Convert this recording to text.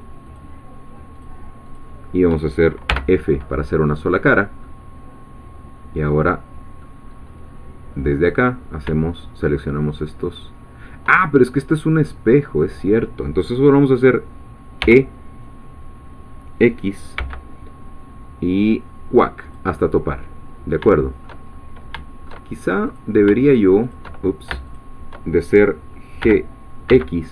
y vamos a hacer F para hacer una sola cara. Y ahora desde acá seleccionamos estos. Ah, pero es que este es un espejo, es cierto. Entonces ahora vamos a hacer E, X y cuac hasta topar. De acuerdo. Quizá debería yo de hacer GX